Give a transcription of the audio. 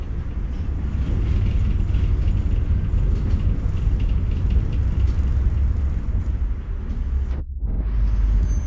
(no speech)